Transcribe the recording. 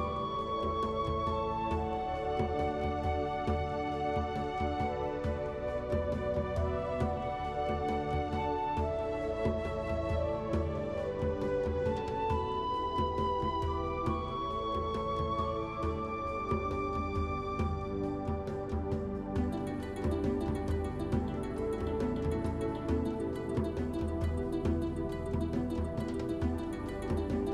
(no speech)